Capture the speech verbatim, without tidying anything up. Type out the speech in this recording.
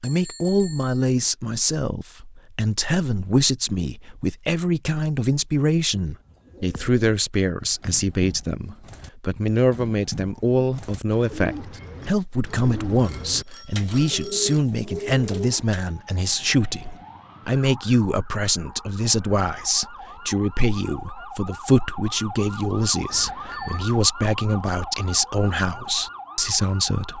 I make all my lace myself, and heaven visits me with every kind of inspiration." They threw their spears as he bade them, but Minerva made them all of no effect. "Help would come at once, and we should soon make an end of this man and his shooting. I make you a present of this advice, to repay you for the food which you gave Ulysses when he was begging about in his own house." Cis answered,